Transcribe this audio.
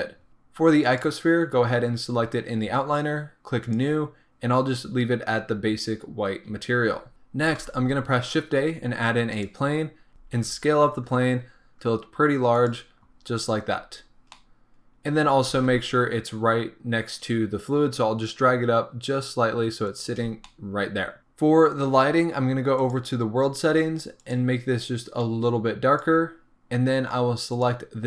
For the icosphere, go ahead and select it in the outliner, click New, and I'll just leave it at the basic white material. Next, I'm going to press Shift-A and add in a plane and scale up the plane till it's pretty large, just like that. And then also make sure it's right next to the fluid, so I'll just drag it up just slightly so it's sitting right there. For the lighting, I'm going to go over to the world settings and make this just a little bit darker, and then I will select